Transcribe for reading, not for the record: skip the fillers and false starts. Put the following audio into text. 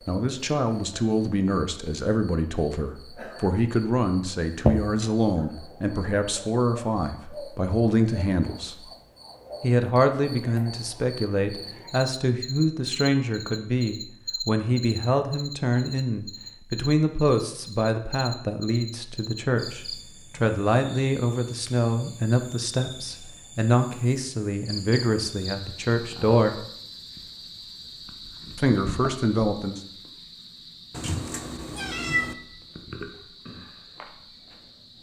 Now this child was too old to be nursed, as everybody told her, for he could run, say, 2 yards alone, and perhaps 4 or 5, by holding to handles. He had hardly begun to speculate as to who the stranger could be, when he beheld him turn in between the posts by the path that leads to the church, tread lightly over the snow and up the steps, and knock hastily and vigorously at the church door. Finger first enveloped in